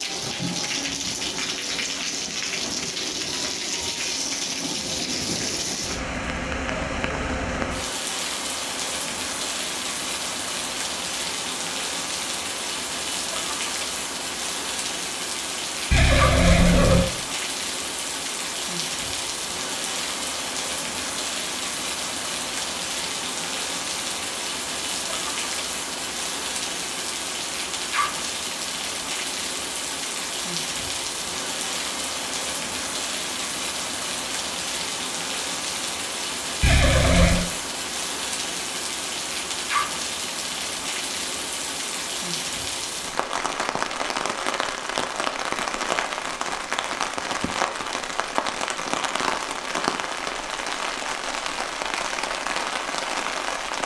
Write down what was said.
(no speech)